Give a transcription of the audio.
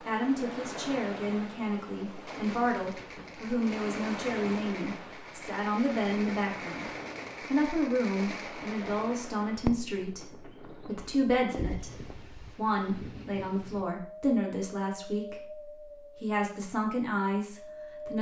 Adam took his chair again mechanically, and Bartle, for whom there was no chair remaining, sat on the bed in the background. An upper room in a dull Stoniton street, with 2 beds in it. One laid on the floor. Dinner this last week. He has the sunken eyes,